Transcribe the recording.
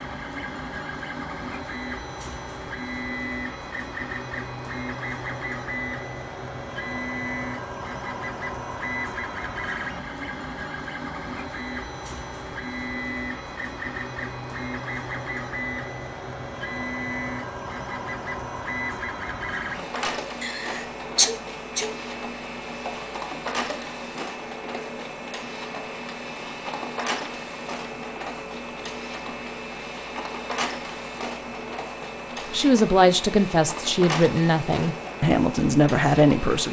She was obliged to confess that she had written nothing. Hamilton's never had any person